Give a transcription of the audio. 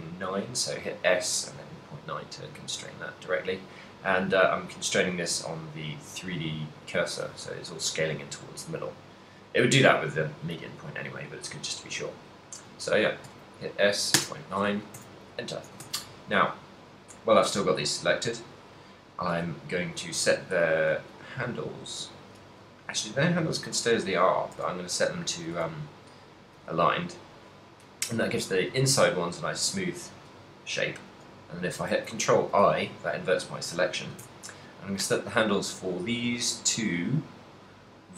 9, so hit S and then 0.9 to constrain that directly. And I'm constraining this on the 3D cursor, so it's all scaling in towards the middle. It would do that with the median point anyway, but it's good just to be sure. So yeah, hit S, 0.9, enter. Now, well, I've still got these selected. I'm going to set their handles. Actually, their handles can stay as they are, but I'm going to set them to aligned. And that gives the inside ones a nice smooth shape. And if I hit Control I, that inverts my selection. I'm going to set the handles for these two